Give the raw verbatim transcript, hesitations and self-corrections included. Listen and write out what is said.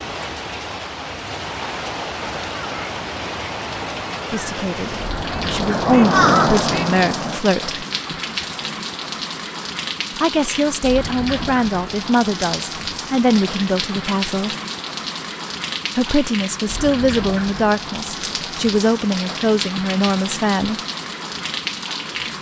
Sophisticated. She was only a pretty American flirt. I guess he'll stay at home with Randolph if Mother does, and then we can go to the castle. Her prettiness was still visible in the darkness. She was opening and closing her enormous fan.